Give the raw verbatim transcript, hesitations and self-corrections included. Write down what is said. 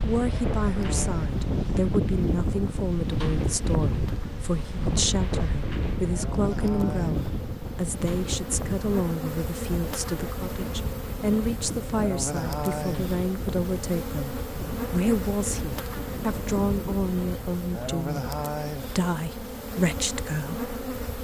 Were he by her side, there would be nothing formidable in the storm, for he would shelter her with his cloak and umbrella, as they should scud along over the fields to the cottage, and reach the fireside before the rain could overtake them. Where was he? Have drawn on your own doom. Die, wretched girl.